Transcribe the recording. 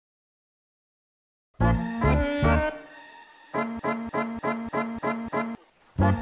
(no speech)